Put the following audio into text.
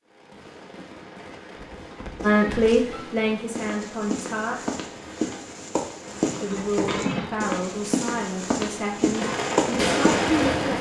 Apparently, laying his hand upon his heart, the rules of Farrell was silent for a second, and slightly lifted